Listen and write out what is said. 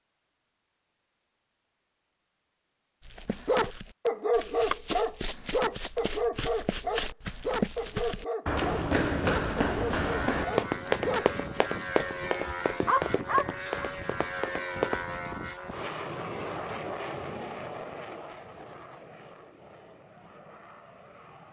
(no speech)